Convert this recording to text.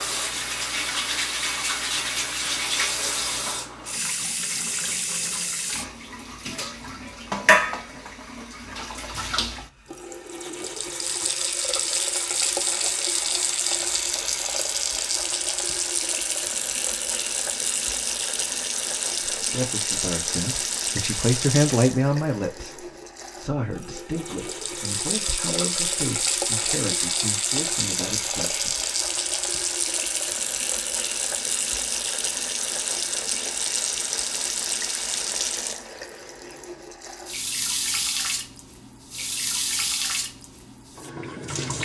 That's what she thought I said. And she placed her hand lightly on my lips. Saw her distinctly, and the whole power of her face and character seemed glistening with that expression.